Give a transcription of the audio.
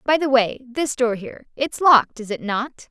By the way, this door here, it's locked, is it not?